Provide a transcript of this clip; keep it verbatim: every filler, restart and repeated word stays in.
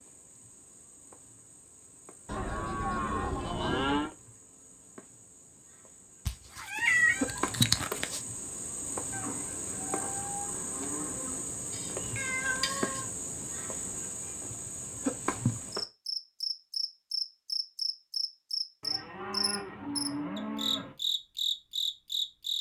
(no speech)